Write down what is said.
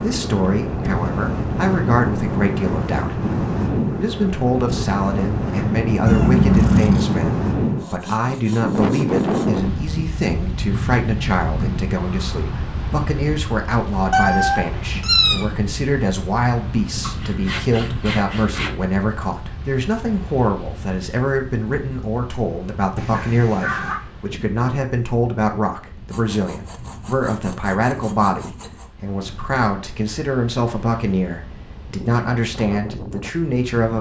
This story, however, I regard with a great deal of doubt. It has been told of Saladin and many other wicked and famous men, but I do not believe it is an easy thing to frighten a child into going to sleep. Buccaneers were outlawed by the Spanish, and were considered as wild beasts to be killed without mercy whenever caught. There is nothing horrible that has ever been written or told about the buccaneer life which could not have been told about Rock, the Brazilian, member of the piratical body, and was proud to consider himself a buccaneer, did not understand the true nature of a